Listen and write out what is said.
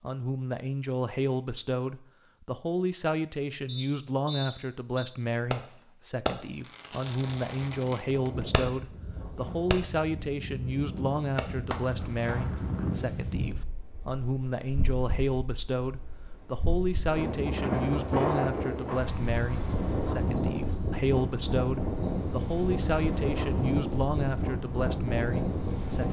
on whom the angel hail bestowed, the holy salutation used long after to blessed Mary, second Eve, on whom the angel hail bestowed, the holy salutation used long after to blessed Mary, second Eve, on whom the angel hail bestowed, the holy salutation used long after to blessed Mary, second Eve, hail bestowed, the holy salutation used long after to blessed Mary, second